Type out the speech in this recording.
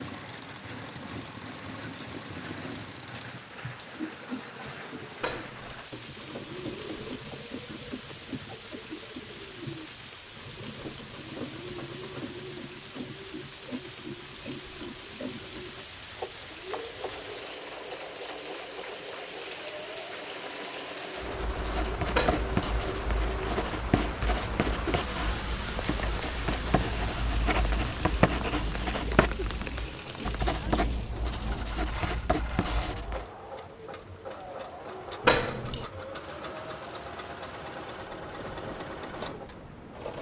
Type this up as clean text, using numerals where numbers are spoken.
(no speech)